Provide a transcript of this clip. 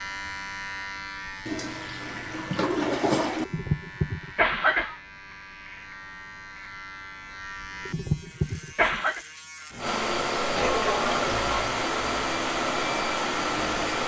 (no speech)